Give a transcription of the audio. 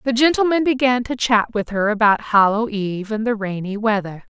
The gentleman began to chat with her about Hallow Eve and the rainy weather.